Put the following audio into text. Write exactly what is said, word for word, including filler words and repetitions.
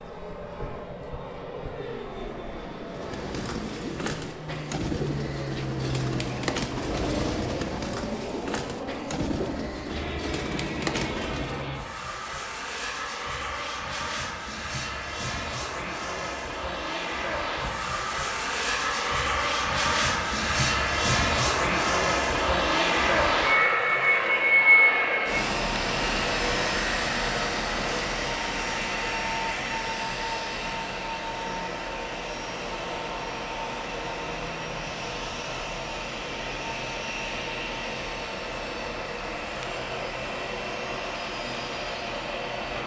(no speech)